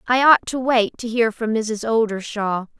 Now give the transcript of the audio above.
I ought to wait to hear from Mrs. Oldershaw.